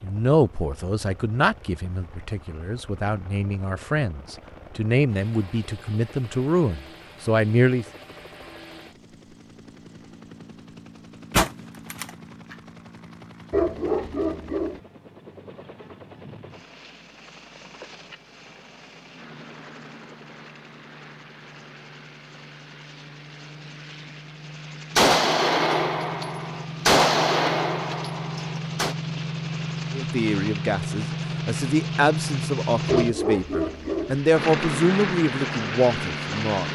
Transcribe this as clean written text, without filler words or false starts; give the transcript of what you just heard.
No, Porthos, I could not give him the particulars without naming our friends. To name them would be to commit them to ruin, so I merely... theory of gases as to the absence of aqueous vapor, and therefore presumably of liquid water from Mars.